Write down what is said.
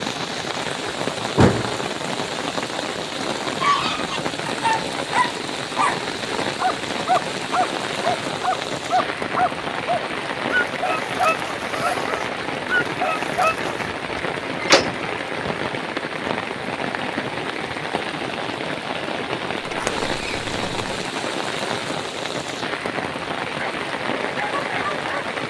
(no speech)